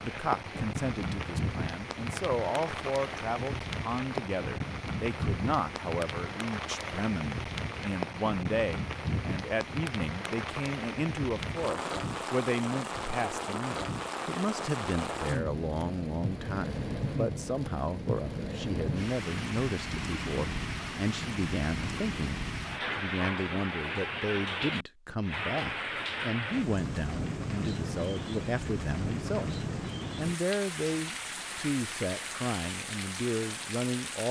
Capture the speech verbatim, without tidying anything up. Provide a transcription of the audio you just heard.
The cock consented to this plan, and so all four traveled on together. They could not, however, reach Bremen in one day, and at evening they came into a forest where they meant to pass the night. It must have been there a long, long time, but somehow or other she had never noticed it before, and she began thinking. She began to wonder that they didn't come back, and he went down into the cellar to look after them himself. And there they two sat crying, and the beer running all